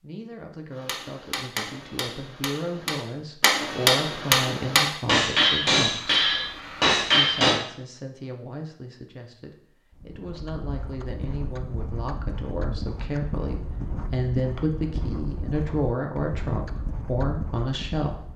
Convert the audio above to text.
Neither of the girls felt at liberty to open bureau drawers or climb in the closets or trunks. Besides, as Cynthia wisely suggested, it was not likely that anyone would lock a door so carefully and then put the key in a drawer or a trunk or on a shelf.